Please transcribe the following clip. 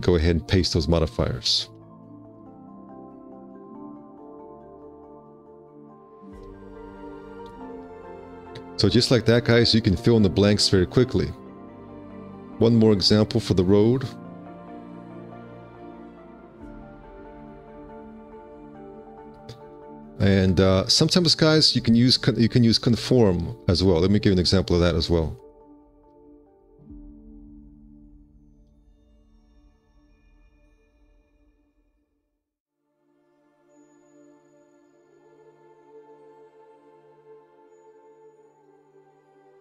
go ahead and paste those modifiers. So just like that, guys, you can fill in the blanks very quickly. One more example for the road. And sometimes, guys, you can use conform as well. Let me give you an example of that as well.